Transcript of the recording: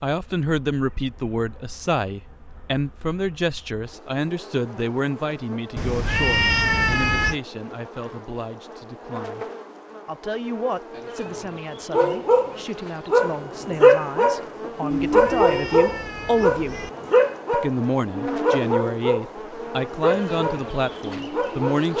I often heard them repeat the word "assai," and from their gestures I understood they were inviting me to go ashore, an invitation I felt obliged to decline. "I'll tell you what," said the Psammead suddenly, shooting out its long snail's eyes. "I'm getting tired of you, all of you." In the morning, January 8th, I climbed onto the platform. The morning